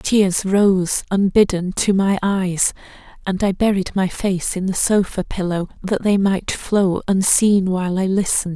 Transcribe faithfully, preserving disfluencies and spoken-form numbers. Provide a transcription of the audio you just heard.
Tears rose unbidden to my eyes, and I buried my face in the sofa pillow that they might flow unseen while I listened.